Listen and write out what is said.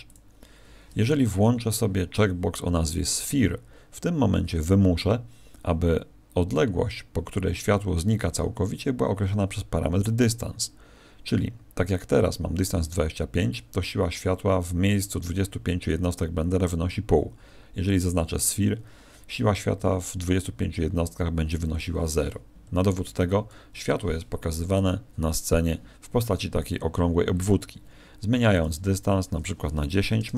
Jeżeli włączę sobie checkbox o nazwie Sphere, w tym momencie wymuszę, aby odległość, po której światło znika całkowicie, była określona przez parametr dystans. Czyli tak jak teraz mam dystans 25, to siła światła w miejscu 25 jednostek blendera wynosi 0,5. Jeżeli zaznaczę Sphere, siła światła w 25 jednostkach będzie wynosiła 0. Na dowód tego światło jest pokazywane na scenie w postaci takiej okrągłej obwódki. Zmieniając dystans np. na 10